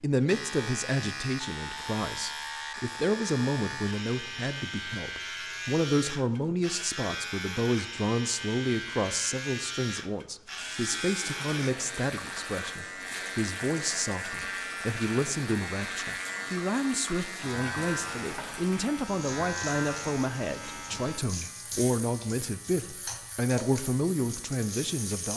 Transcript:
In the midst of his agitation and cries, if there was a moment when the note had to be held, one of those harmonious spots where the bow is drawn slowly across several strings at once, his face took on an ecstatic expression, his voice softened, and he listened in rapture. He ran swiftly and gracefully, intent upon the white line of foam ahead. Tritone, or an augmented fifth, and that we're familiar with transitions of